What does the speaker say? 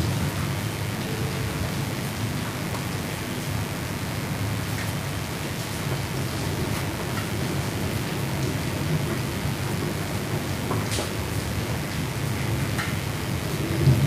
(no speech)